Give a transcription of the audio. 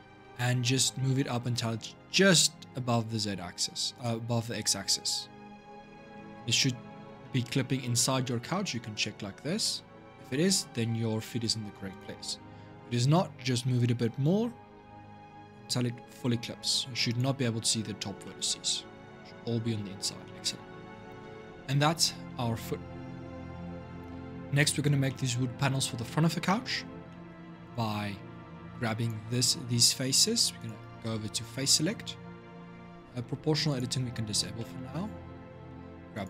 and just move it up until it's just above the z-axis, above the x-axis. It should be clipping inside your couch. You can check like this. If it is, then your feet is in the correct place. If it is not, just move it a bit more until it fully clips. You should not be able to see the top vertices. It should all be on the inside. Excellent. And that's our foot. Next, we're going to make these wood panels for the front of the couch by grabbing these faces. We're going to go over to face select. Proportional editing we can disable for now. Grab